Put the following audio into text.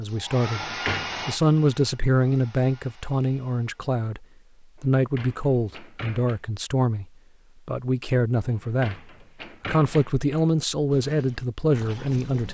as we started. The sun was disappearing in a bank of tawny orange cloud. The night would be cold and dark and stormy, but we cared nothing for that. A conflict with the elements always added to the pleasure of any undertaking.